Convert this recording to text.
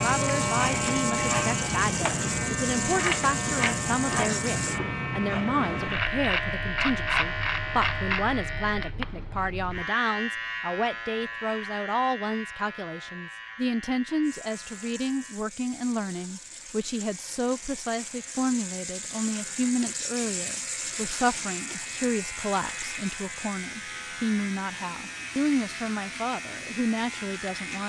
Travelers by sea must expect bad weather. It's an important factor in some of their risks, and their minds are prepared for the contingency. But when one has planned a picnic party on the Downs, a wet day throws out all one's calculations. The intentions as to reading, working, and learning, which he had so precisely formulated only a few minutes earlier, were suffering a curious collapse into a corner, he knew not how. Doing this for my father, who naturally doesn't want